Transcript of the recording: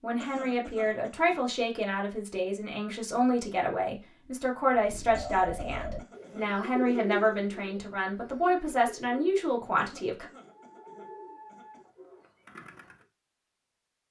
When Henry appeared, a trifle shaken out of his daze and anxious only to get away, Mr. Cordyce stretched out his hand. Now, Henry had never been trained to run, but the boy possessed an unusual quantity of